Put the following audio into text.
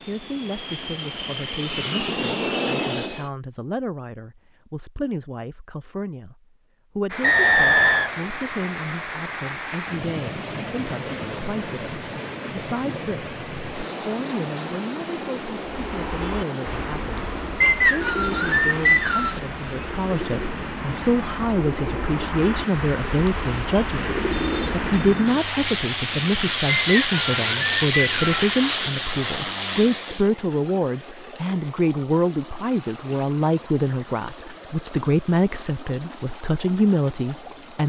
Pearson, less distinguished for her taste in literature and for her talent as a letter writer, was Pliny's wife, Calphurnia, who at his request wrote to him in his absence every day, and sometimes even twice a day. Besides this, foreign women were never so conspicuous in Rome as in Athens. Their age built confidence in their scholarship, and so high was his appreciation of their ability and judgment that he did not hesitate to submit his translations to them for their criticism and approval. Great spiritual rewards and great worldly prizes were alike within her grasp, which the great man accepted with touching humility